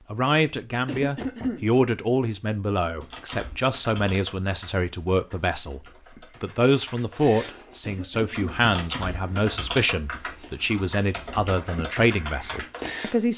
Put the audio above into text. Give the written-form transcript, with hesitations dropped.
Arrived at Gambia, he ordered all his men below, except just so many as were necessary to work the vessel; but those from the fort, seeing so few hands, might have no suspicion that she was any other than a trading vessel.